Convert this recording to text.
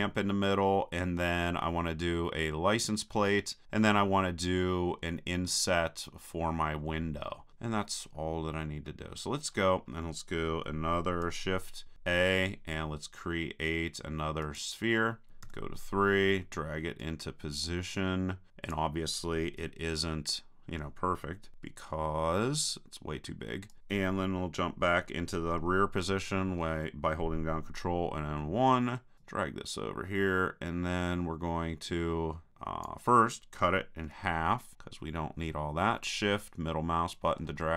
stamp in the middle, and then I want to do a license plate, and then I want to do an inset for my window. And that's all that I need to do. So let's go, and let's go another Shift A, and let's create another sphere. Go to 3, drag it into position, and obviously it isn't, you know, perfect because it's way too big. And then we'll jump back into the rear position by holding down Control and then 1. Drag this over here, and then we're going to first cut it in half because we don't need all that. Shift, middle mouse button to drag